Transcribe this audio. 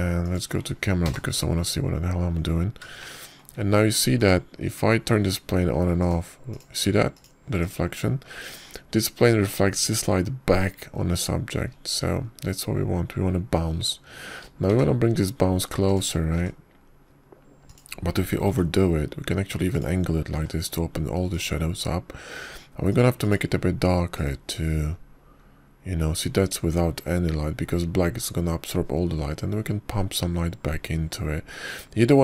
And let's go to camera because I want to see what the hell I'm doing. And now you see that if I turn this plane on and off, see that? The reflection. This plane reflects this light back on the subject. So that's what we want. We want to bounce. Now we want to bring this bounce closer, right? But if we overdo it, we can actually even angle it like this to open all the shadows up. And we're going to have to make it a bit darker to, you know, see, that's without any light because black is going to absorb all the light, and we can pump some light back into it. Either